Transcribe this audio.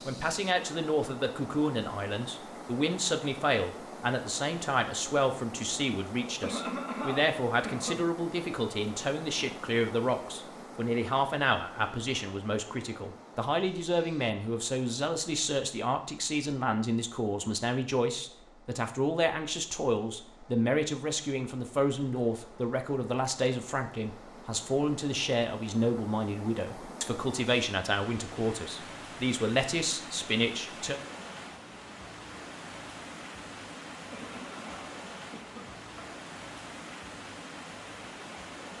When passing out to the north of the Kerguelen Islands, the wind suddenly failed, and at the same time a swell from to seaward reached us. We therefore had considerable difficulty in towing the ship clear of the rocks. For nearly half an hour our position was most critical. The highly deserving men who have so zealously searched the Arctic seas and lands in this cause must now rejoice that after all their anxious toils, the merit of rescuing from the frozen north the record of the last days of Franklin has fallen to the share of his noble-minded widow for cultivation at our winter quarters. These were lettuce, spinach,